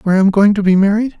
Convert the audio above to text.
where I'm going to be married?